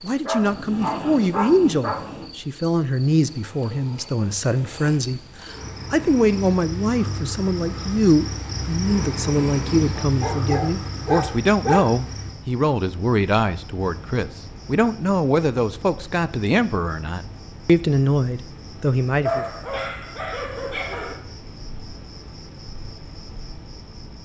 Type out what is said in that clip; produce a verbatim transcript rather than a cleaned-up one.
Why did you not come before, you angel?" She fell on her knees before him, as though in a sudden frenzy. "I've been waiting all my life for someone like you. I knew that someone like you would come and forgive me." "Of course we don't know." He rolled his worried eyes toward Chris. "We don't know whether those folks got to the Emperor or not." Grieved and annoyed, though he might have...